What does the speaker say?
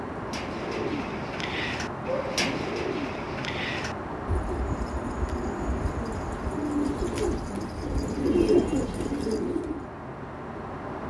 (no speech)